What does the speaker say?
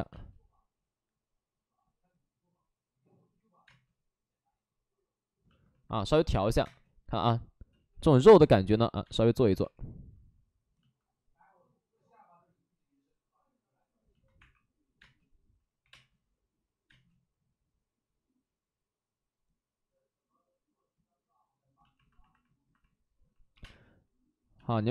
啊，稍微调一下，看啊，这种肉的感觉呢，啊，稍微做一做。好，你